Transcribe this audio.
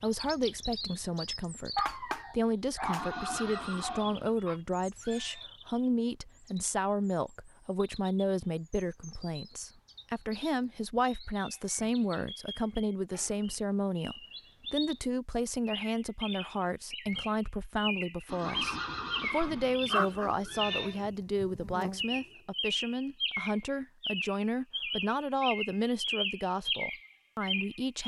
I was hardly expecting so much comfort. The only discomfort proceeded from the strong odor of dried fish, hung meat, and sour milk, of which my nose made bitter complaints. After him, his wife pronounced the same words, accompanied with the same ceremonial. Then the two, placing their hands upon their hearts, inclined profoundly before us. Before the day was over, I saw that we had to do with a blacksmith, a fisherman, a hunter, a joiner, but not at all with a minister of the gospel. We each